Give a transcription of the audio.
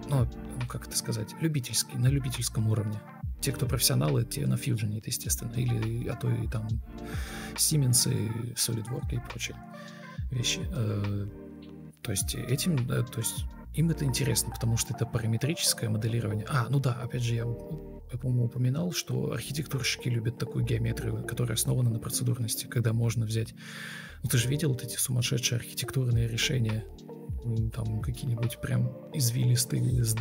ну, как это сказать, любительский, на любительском уровне. Те, кто профессионалы, те на Fusion, это естественно, или, а то и там Siemens, и SolidWorks и прочие вещи. То есть им это интересно, потому что это параметрическое моделирование. Ну да, опять же, я по-моему, упоминал, что архитектурщики любят такую геометрию, которая основана на процедурности, когда можно взять... Ну, ты же видел вот эти сумасшедшие архитектурные решения, там какие-нибудь прям извилистые